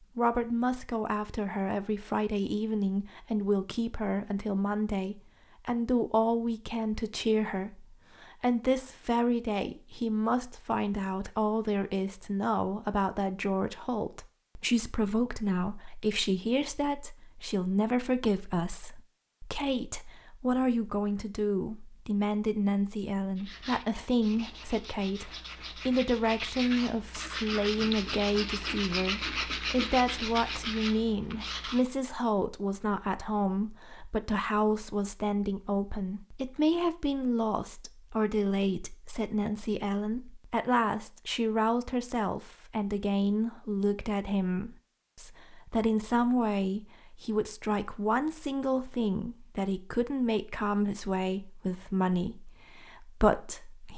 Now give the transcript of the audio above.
Robert must go after her every Friday evening, and we'll keep her until Monday, and do all we can to cheer her. And this very day he must find out all there is to know about that George Holt. She's provoked now. If she hears that, she'll never forgive us." "Kate, what are you going to do?" demanded Nancy Ellen. "Not a thing," said Kate, "in the direction of slaying a gay deceiver, if that's what you mean." Mrs. Holt was not at home, but the house was standing open. "It may have been lost or delayed," said Nancy Ellen. At last she roused herself and again looked at him, that in some way he would strike one single thing that he couldn't make come his way with money. But